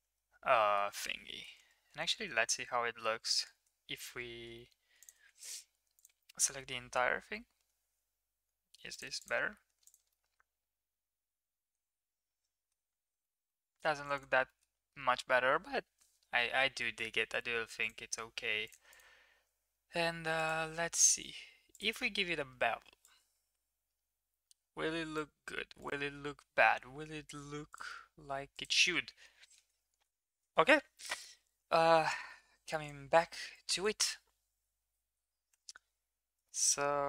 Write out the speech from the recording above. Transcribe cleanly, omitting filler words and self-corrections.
thingy. And actually, let's see how it looks if we select the entire thing. Is this better? Doesn't look that much better, but I do dig it. I do think it's okay. And let's see. If we give it a bevel, will it look good? Will it look bad? Will it look like it should? Okay. Coming back to it. So